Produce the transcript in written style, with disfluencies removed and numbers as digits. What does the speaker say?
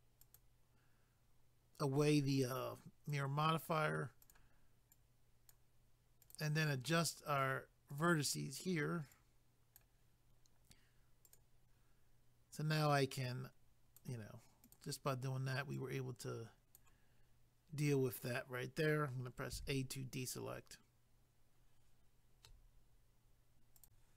away the mirror modifier, and then adjust our vertices here. So now I can, you know, just by doing that, we were able to deal with that right there. I'm going to press A to deselect.